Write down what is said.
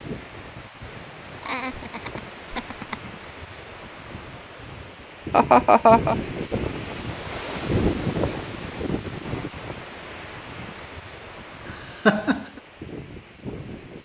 (no speech)